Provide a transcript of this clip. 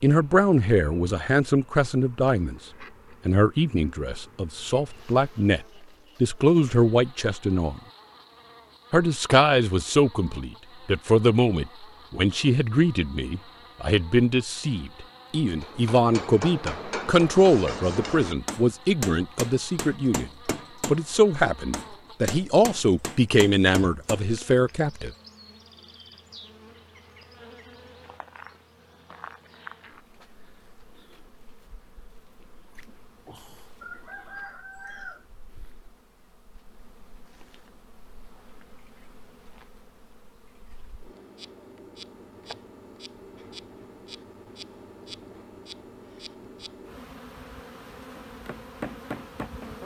In her brown hair was a handsome crescent of diamonds, and her evening dress of soft black net disclosed her white chest and arm. Her disguise was so complete that for the moment when she had greeted me, I had been deceived. Even Ivan Kobita, controller of the prison, was ignorant of the secret union, but it so happened that he also became enamored of his fair captive.